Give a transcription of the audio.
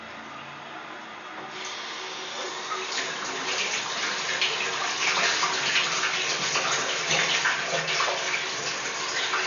(no speech)